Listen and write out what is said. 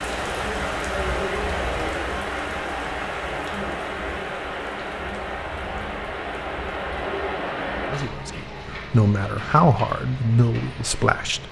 No matter how hard the mill wheel splashed.